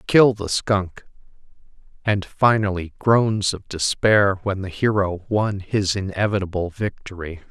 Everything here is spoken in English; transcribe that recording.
kill the skunk, and finally groans of despair when the hero won his inevitable victory.